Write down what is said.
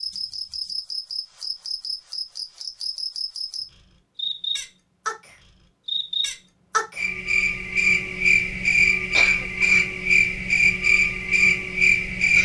(no speech)